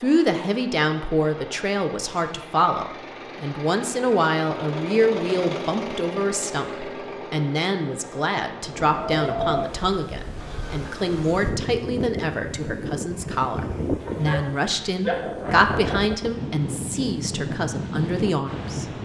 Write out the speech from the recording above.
Through the heavy downpour, the trail was hard to follow, and once in a while a rear wheel bumped over a stump, and Nan was glad to drop down upon the tongue again and cling more tightly than ever to her cousin's collar. Nan rushed in, got behind him, and seized her cousin under the arms.